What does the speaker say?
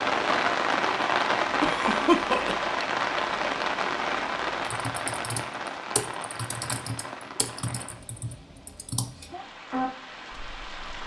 (no speech)